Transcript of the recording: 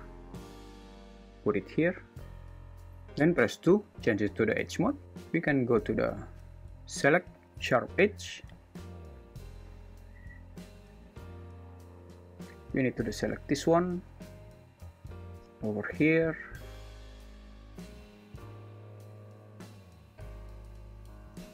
put it here, then press 2, change it to the edge mode. We can go to the select sharp edge. We need to select this one over here.